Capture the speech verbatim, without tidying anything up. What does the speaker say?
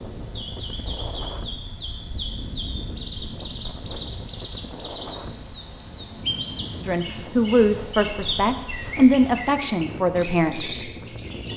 Children who lose first respect and then affection for their parents.